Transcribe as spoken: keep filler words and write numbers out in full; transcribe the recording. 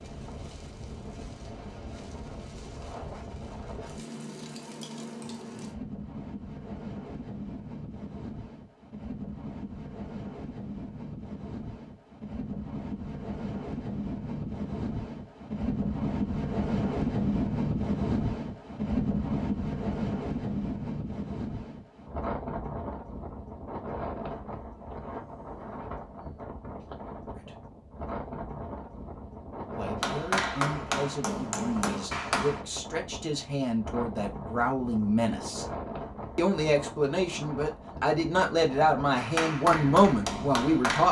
Breeze, Rick stretched his hand toward that growling menace. The only explanation, but I did not let it out of my hand one moment while we were talking.